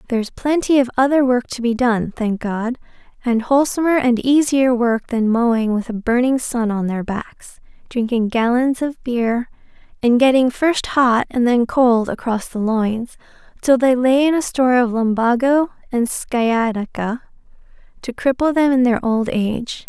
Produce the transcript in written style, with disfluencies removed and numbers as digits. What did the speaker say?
There's plenty of other work to be done, thank God, and wholesomer and easier work than mowing with a burning sun on their backs, drinking gallons of beer, and getting first hot and then cold across the loins, till they lay in a store of lumbago and sciatica to cripple them in their old age.